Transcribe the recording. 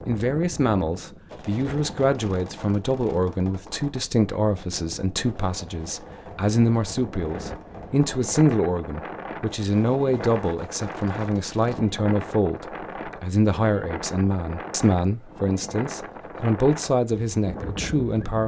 In various mammals, the uterus graduates from a double organ with 2 distinct orifices and 2 passages, as in the marsupials, into a single organ, which is in no way double except from having a slight internal fold, as in the higher apes and man. This man, for instance, had on both sides of his neck a true and powerful